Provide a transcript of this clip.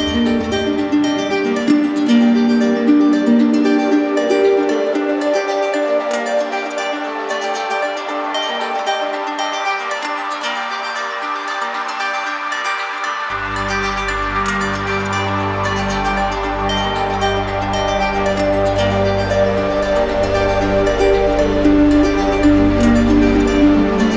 (no speech)